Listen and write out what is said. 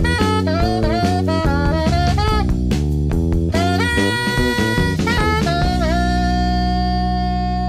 (no speech)